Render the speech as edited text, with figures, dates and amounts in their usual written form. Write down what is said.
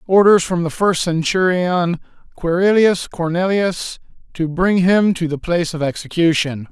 orders from the first centurion, Quirinius Cornelius, to bring him to the place of execution.